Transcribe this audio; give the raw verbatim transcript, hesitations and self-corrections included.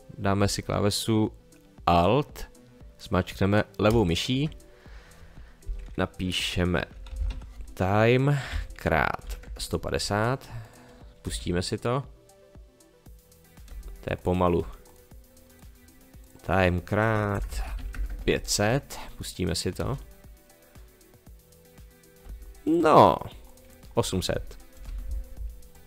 dáme si klávesu Alt, zmáčkneme levou myší, napíšeme time krát sto padesát, pustíme si to, to je pomalu, time krát pět set, pustíme si to, no, osm set.